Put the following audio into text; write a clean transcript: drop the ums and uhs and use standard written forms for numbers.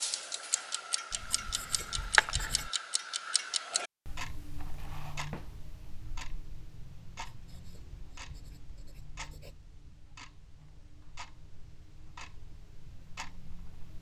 (no speech)